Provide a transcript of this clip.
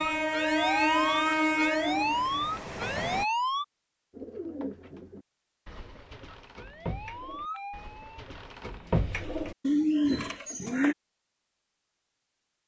(no speech)